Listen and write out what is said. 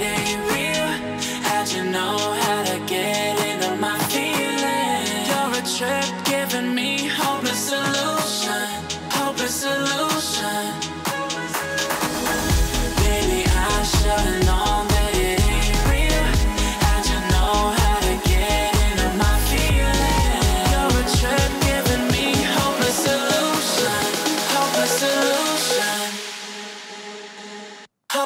ain't real. How'd you know how to get into my feelings? You're a trip giving me hopeless solution, hopeless solution. Baby, I should've known that it ain't real. How'd you know how to get into my feelings? You're a trip giving me hopeless solution, hopeless solution.